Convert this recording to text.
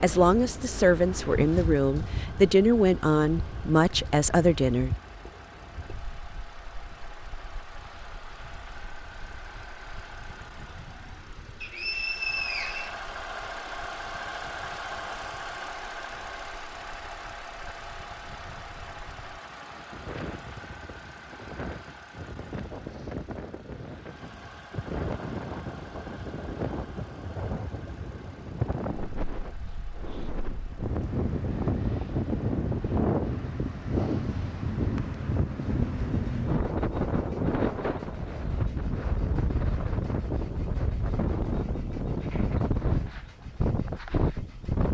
As long as the servants were in the room, the dinner went on much as other dinners.